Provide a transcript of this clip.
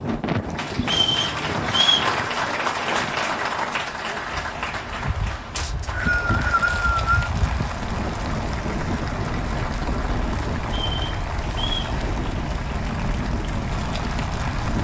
(no speech)